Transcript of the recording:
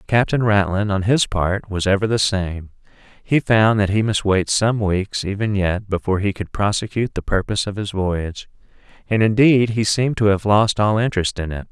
Captain Ratlin, on his part, was ever the same. He found that he must wait some weeks even yet before he could prosecute the purpose of his voyage, and indeed he seemed to have lost all interest in it.